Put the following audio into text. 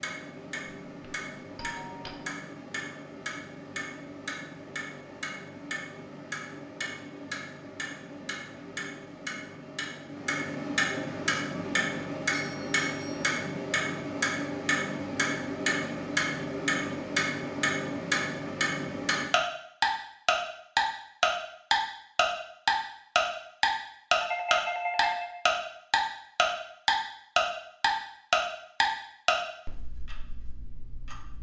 (no speech)